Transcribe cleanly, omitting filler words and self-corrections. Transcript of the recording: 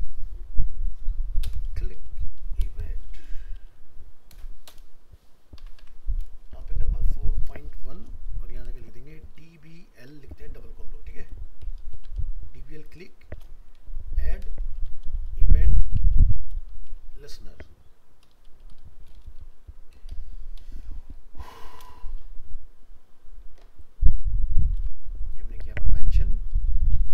Click event. Topic number 4.1 और यहाँ लिख देंगे DBL, लिखते हैं डबल कॉम लो, ठीक है। DBL click add event listener.